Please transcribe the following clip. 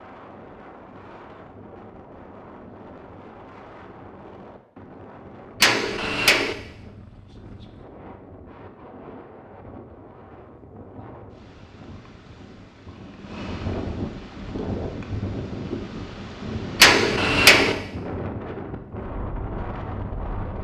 (no speech)